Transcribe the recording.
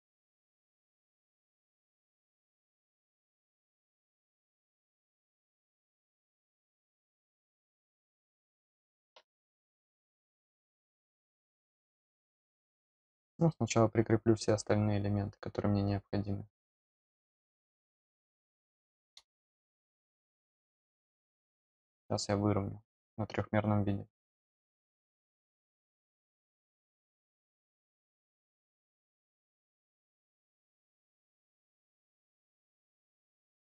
Ну, сначала прикреплю все остальные элементы, которые мне необходимы. Сейчас я выровню на трехмерном виде.